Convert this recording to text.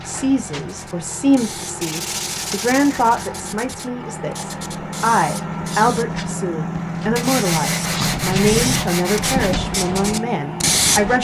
seizes, or seems to see, the grand thought that smites me is this: I, Albert Tressilian, am immortalized. My name shall never perish from among men. I rush